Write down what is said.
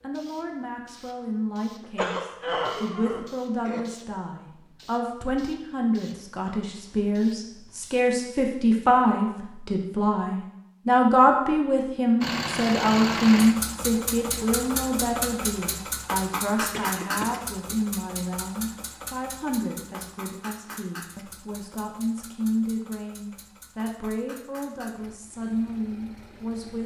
And the Lord Maxwell in like case did with Earl Douglas die. Of 200 Scottish spears, scarce 55 did fly. Now God be with him, said our King, if it will no better be. I trust I have within my realm 500 as good as he, where Scotland's king did reign. That brave Earl Douglas suddenly was with